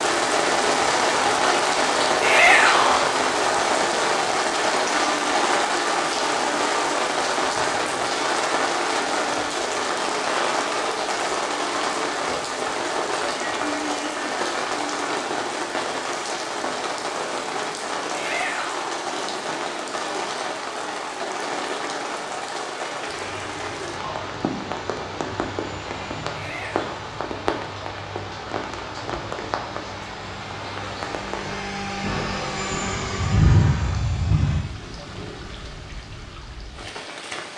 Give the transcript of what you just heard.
(no speech)